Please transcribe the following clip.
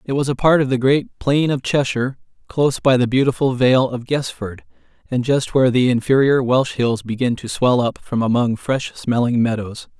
It was a part of the great Plain of Cheshire, close by the beautiful Vale of Gesford, and just where the inferior Welsh hills begin to swell up from among fresh-smelling meadows.